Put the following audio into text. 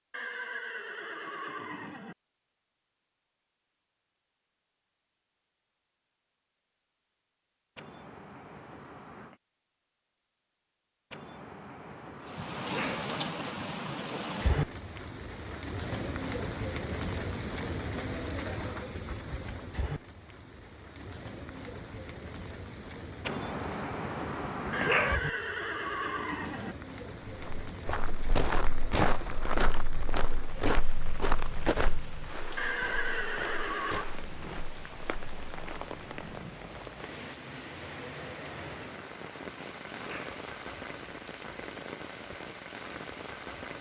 (no speech)